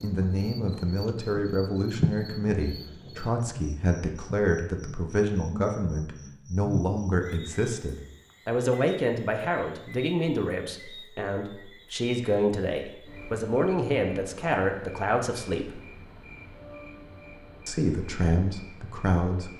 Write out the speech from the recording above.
In the name of the Military Revolutionary Committee, Trotsky had declared that the provisional government no longer existed. I was awakened by Harold digging me in the ribs, and "She's Going Today" was a morning hymn that scattered the clouds of sleep. See the trams, the crowds,